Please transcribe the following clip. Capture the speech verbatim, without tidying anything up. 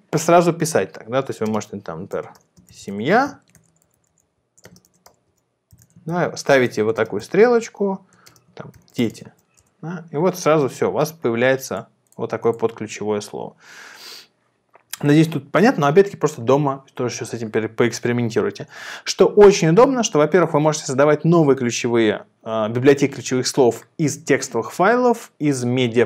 сразу писать так, да, то есть вы можете там, например, семья, да, ставите вот такую стрелочку, там, дети, да, и вот сразу все, у вас появляется вот такое подключевое слово. Надеюсь, тут понятно, но опять-таки просто дома тоже еще с этим поэкспериментируйте. Что очень удобно, что, во-первых, вы можете создавать новые ключевые, э, библиотеки ключевых слов из текстовых файлов, из медиа